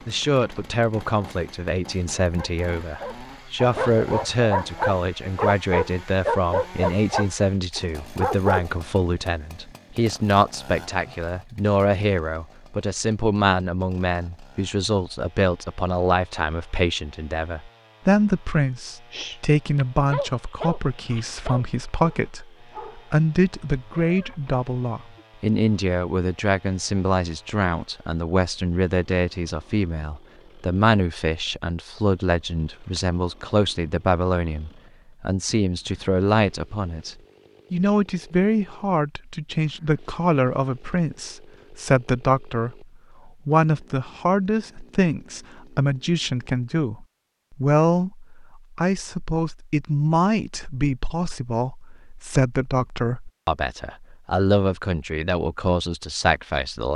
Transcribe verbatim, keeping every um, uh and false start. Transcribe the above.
The short but terrible conflict of eighteen seventy over, Joffre returned to college and graduated therefrom in eighteen seventy-two with the rank of full lieutenant. He is not spectacular, nor a hero, but a simple man among men, whose results are built upon a lifetime of patient endeavor. Then the prince, taking a bunch of copper keys from his pocket, undid the great double lock. In India, where the dragon symbolizes drought and the western river deities are female, the Manu fish and flood legend resembles closely the Babylonian, and seems to throw light upon it. You know, it is very hard to change the color of a prince, said the doctor. One of the hardest things a magician can do. Well, I suppose it might be possible, said the doctor. Far better. A love of country that will cause us to sacrifice the